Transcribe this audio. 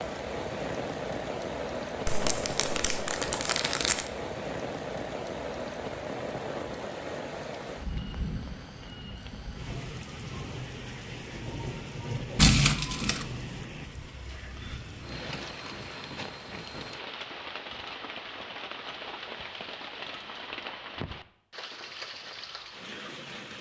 (no speech)